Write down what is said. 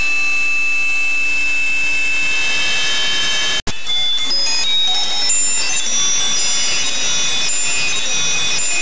(no speech)